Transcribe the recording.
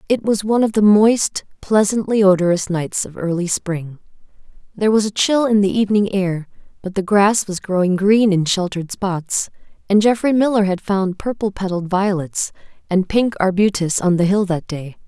It was one of the moist, pleasantly odorous nights of early spring. There was a chill in the evening air, but the grass was growing green in sheltered spots, and Geoffrey Miller had found purple-petaled violets and pink arbutus on the hill that day.